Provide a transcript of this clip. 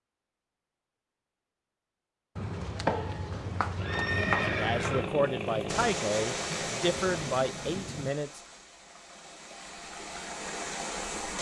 As recorded by Tycho, differed by 8 minutes